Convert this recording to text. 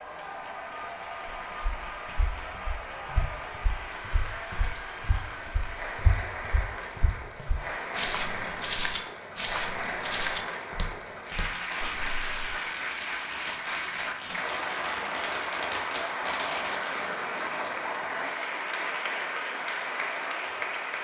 (no speech)